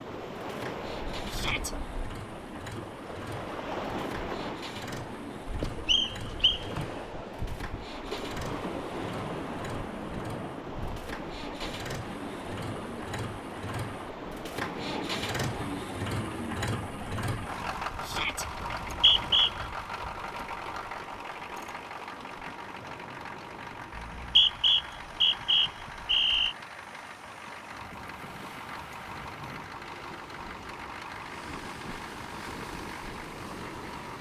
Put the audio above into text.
Shit!